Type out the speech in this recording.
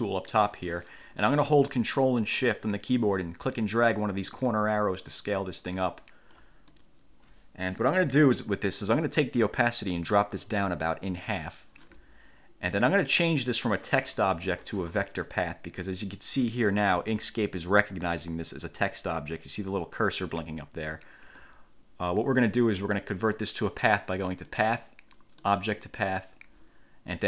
tool up top here, and I'm going to hold Control and Shift on the keyboard and click and drag one of these corner arrows to scale this thing up. And what I'm going to do with this is I'm going to take the opacity and drop this down about in half. And then I'm going to change this from a text object to a vector path, because as you can see here now, Inkscape is recognizing this as a text object. You see the little cursor blinking up there. What we're going to do is we're going to convert this to a path by going to Path, Object to Path, and then